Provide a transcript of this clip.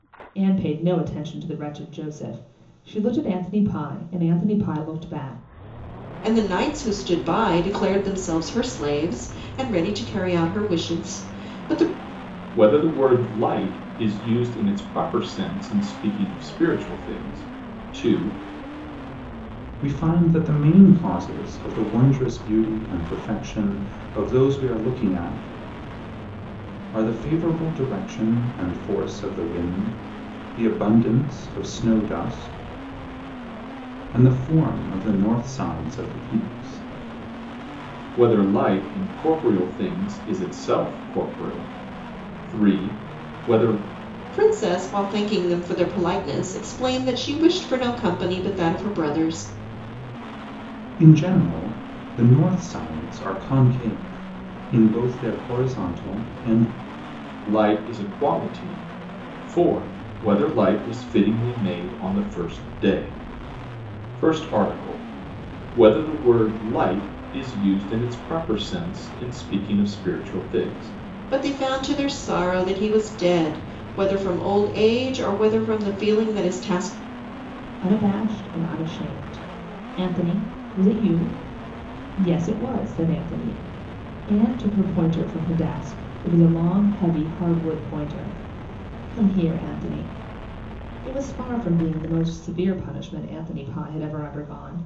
Anne paid no attention to the wretched Joseph. She looked at Anthony Pye, and Anthony Pye looked back. And the knights who stood by declared themselves her slaves and ready to carry out her wishes. But whether the word light is used in its proper sense in speaking of spiritual things. 2. We find that the main causes of the wondrous beauty and perfection of those we are looking at are the favorable direction and force of the wind, the abundance of snow dust, and the form of the north sides of the peaks. Whether light in corporeal things is itself corporeal. 3. Whether Princess, while thanking them for their politeness, explained that she wished for no company but that of her brothers. In general, the north sides are concave in both their horizontal and light is a quality. 4. Whether light was fittingly made on the first day. First article. Whether the word light is used in its proper sense in speaking of spiritual things. But they found to their sorrow that he was dead, whether from old age or whether from the feeling that his task. Unabashed and unashamed. Anthony, was it you? Yes, it was, said Anthony. Anne took her pointer from her desk. It was a long, heavy, hardwood pointer. Come here, Anthony. It was far from being the most severe punishment Anthony Pye had ever undergone.